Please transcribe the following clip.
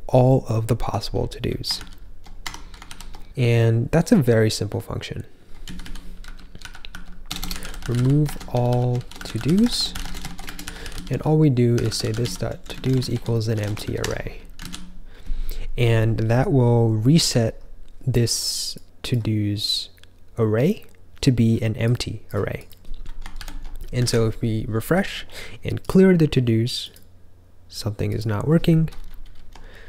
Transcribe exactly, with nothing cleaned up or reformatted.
all of the possible to-dos. And that's a very simple function. Remove all to-dos. And all we do is say this dot to-dos equals an empty array. And that will reset this to-dos array to be an empty array. And so if we refresh and clear the to-dos, something is not working.